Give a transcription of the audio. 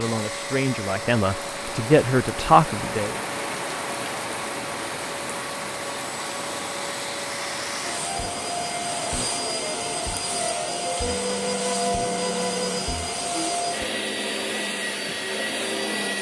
along a stranger like Emma to get her to talk of the day.